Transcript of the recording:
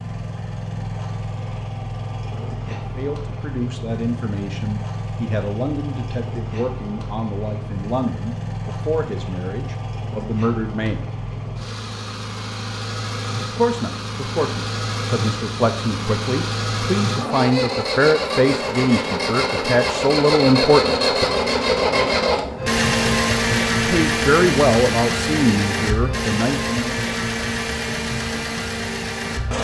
It failed to produce that information. He had a London detective working on the life in London before his marriage of the murdered man. Of course not, said Mr. Flexen quickly, pleased to find that the ferret-faced gamekeeper attached so little importance. He behaved very well about seeing you here the night.